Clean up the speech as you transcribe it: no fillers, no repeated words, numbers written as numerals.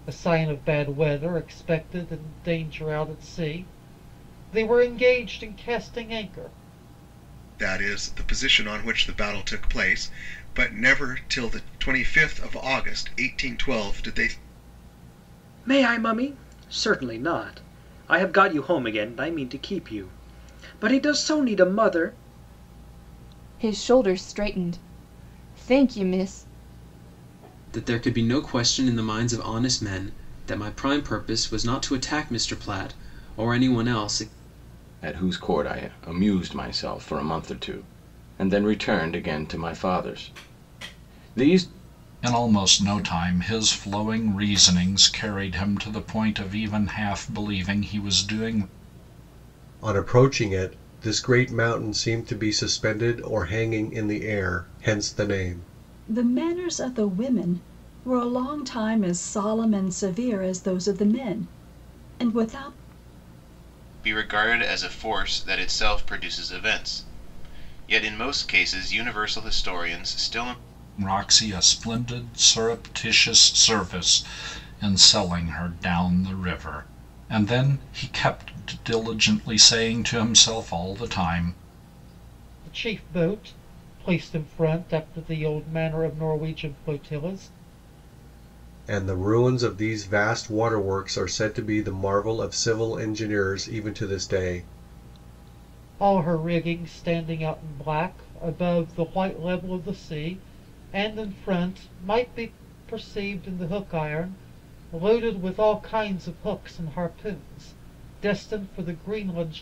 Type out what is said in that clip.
a sign of bad weather expected and danger out at sea. They were engaged in casting anchor. That is the position on which the battle took place, but never till the 25th of August, 1812, did they... May I, Mummy? Certainly not. I have got you home again, and I mean to keep you. But he does so need a mother. His shoulders straightened. Thank you, miss. That there could be no question in the minds of honest men that my prime purpose was not to attack Mr. Platt or anyone else, at whose court I amused myself for a month or two, and then returned again to my father's. In almost no time his flowing reasonings carried him to the point of even half believing he was doing. On approaching it, this great mountain seemed to be suspended or hanging in the air, hence the name. The manners of the women were a long time as solemn and severe as those of the men, and without be regarded as a force that itself produces events. Yet in most cases universal historians still Roxy a splendid surreptitious service in selling her down the river. And then he kept diligently saying to himself all the time, the chief boat, placed in front after the old manner of Norwegian flotillas. And the ruins of these vast waterworks are said to be the marvel of civil engineers even to this day. All her rigging standing out in black above the white level of the sea, and in front might be perceived in the hook iron, loaded with all kinds of hooks and harpoons, destined for the Greenland